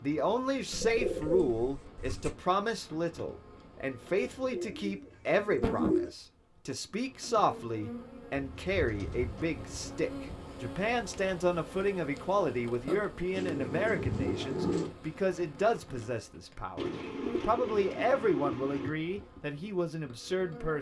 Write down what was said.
The only safe rule is to promise little, and faithfully to keep every promise, to speak softly, and carry a big stick. Japan stands on a footing of equality with European and American nations because it does possess this power. Probably everyone will agree that he was an absurd person.